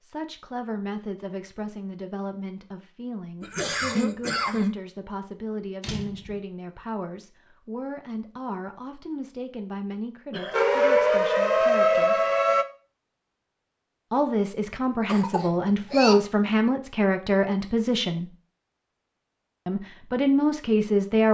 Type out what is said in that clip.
Such clever methods of expressing the development of feelings, giving good actors the possibility of demonstrating their powers, were and are often mistaken by many critics for the expression of character. All this is comprehensible and flows from Hamlet's character and position, but in most cases they are